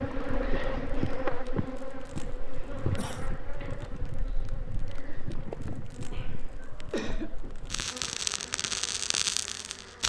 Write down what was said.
(no speech)